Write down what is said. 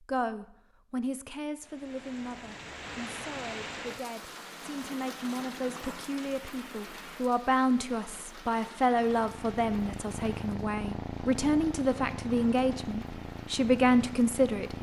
Go, when his cares for the living mother and sorrow for the dead seem to make him one of those peculiar people who are bound to us by a fellow love for them that are taken away. Returning to the fact of the engagement, she began to consider it